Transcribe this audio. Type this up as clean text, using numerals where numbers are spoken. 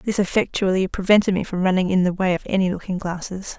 This effectually prevented me from running in the way of any looking glasses.